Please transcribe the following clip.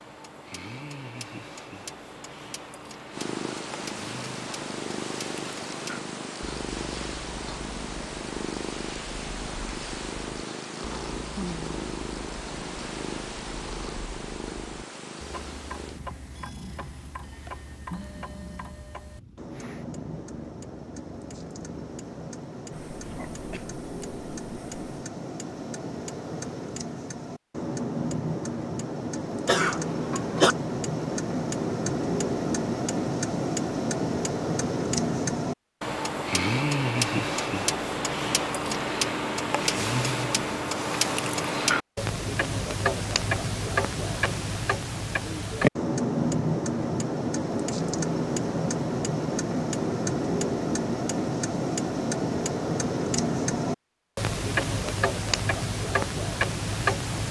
(no speech)